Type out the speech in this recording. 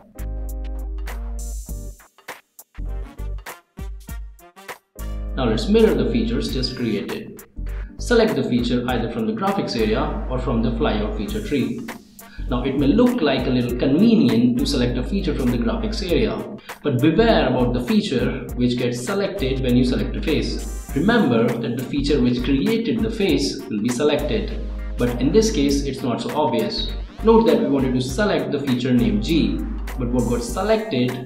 Now let's mirror the features just created. Select the feature either from the graphics area or from the flyout feature tree. Now it may look like a little convenient to select a feature from the graphics area, but beware about the feature which gets selected when you select a face. Remember that the feature which created the face will be selected, but in this case it's not so obvious. Note that we wanted to select the feature named G, but what got selected